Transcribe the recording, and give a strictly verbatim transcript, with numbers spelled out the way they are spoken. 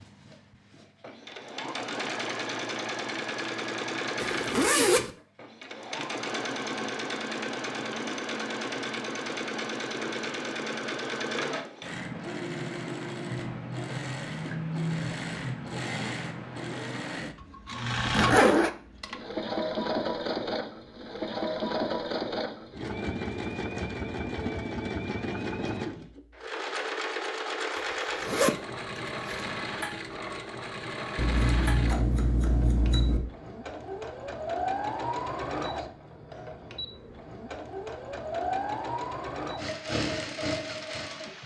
(no speech)